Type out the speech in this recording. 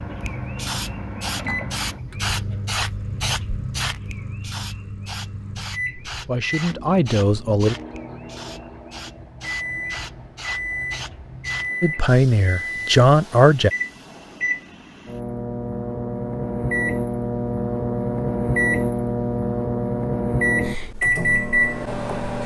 Why shouldn't I doze a little? Pioneer John R. Jackson.